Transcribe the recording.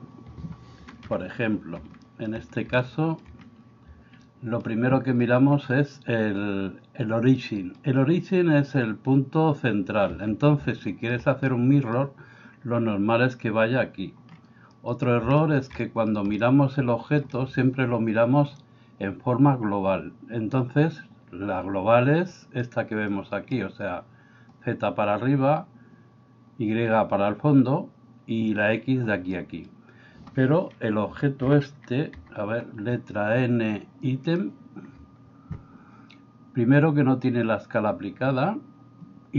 Por ejemplo, en este caso, lo primero que miramos es el origin. El origin es el punto central. Entonces, si quieres hacer un mirror, lo normal es que vaya aquí. Otro error es que cuando miramos el objeto, siempre lo miramos en forma global. Entonces, la global es esta que vemos aquí, o sea, Z para arriba, Y para el fondo y la X de aquí a aquí. Pero el objeto este, a ver, letra N, ítem, primero que no tiene la escala aplicada